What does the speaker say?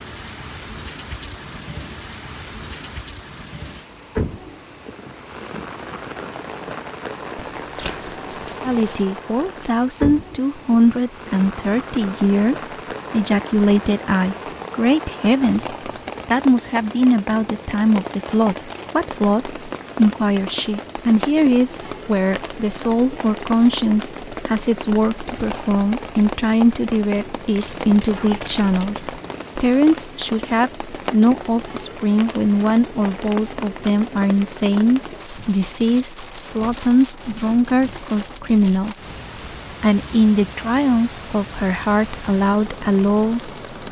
Mortality 4,230 years, ejaculated I. Great heavens! That must have been about the time of the flood. What flood? Inquired she. And here is where the soul or conscience has its work to perform in trying to direct it into good channels. Parents should have no offspring when one or both of them are insane, diseased, gluttons, drunkards, or criminals. And in the triumph of her heart allowed a low,